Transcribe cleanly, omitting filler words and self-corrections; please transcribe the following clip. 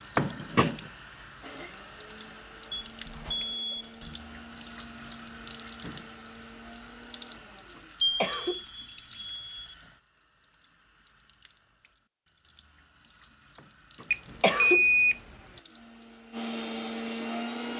(no speech)